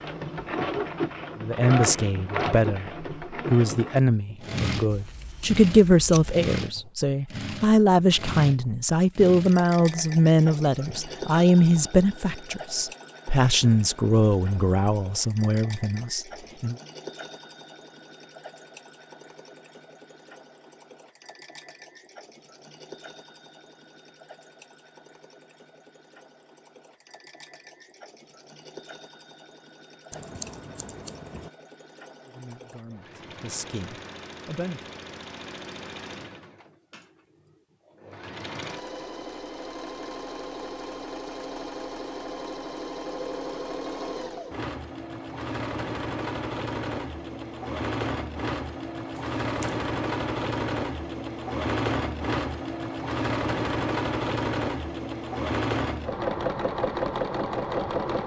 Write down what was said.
The ambuscade, better. Who is the enemy of good? She could give herself airs, say, by lavish kindness I fill the mouths of men of letters, I am his benefactress. Passions grow and growl somewhere within us. That garment, the skin, a benefit.